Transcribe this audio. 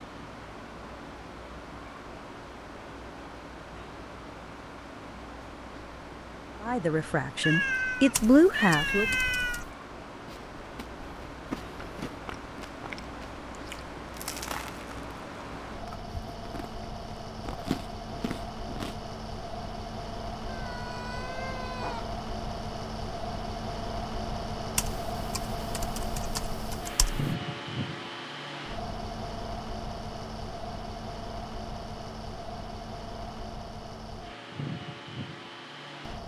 By the refraction, its blue half will...